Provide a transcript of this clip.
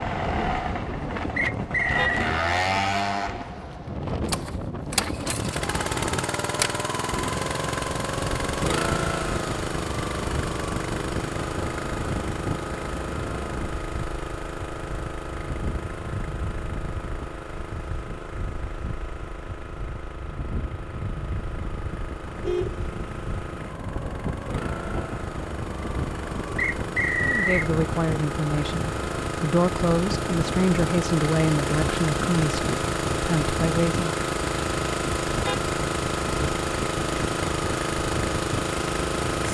Gave the required information. The door closed, and the stranger hastened away in the direction of Cooney Street, flanked by Daisy.